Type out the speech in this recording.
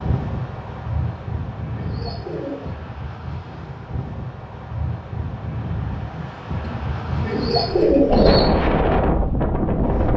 (no speech)